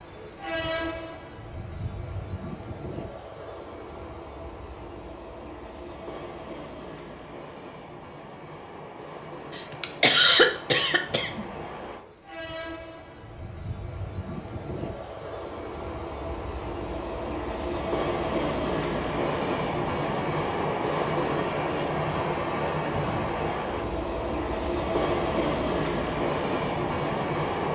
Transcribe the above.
(no speech)